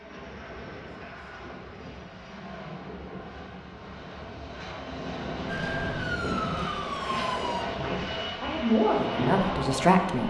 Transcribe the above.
More enough to distract me.